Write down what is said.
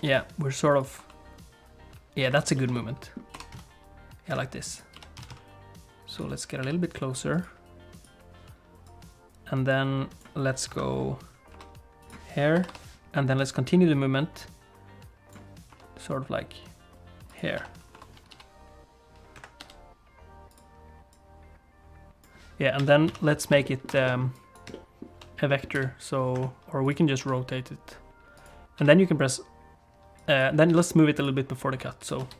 Yeah, we're sort of... Yeah, that's a good movement. Yeah, like this. So let's get a little bit closer. And then let's go here. And then let's continue the movement. Sort of like here. Yeah, and then let's make it a vector. So, or we can just rotate it. And then you can press, then let's move it a little bit before the cut. So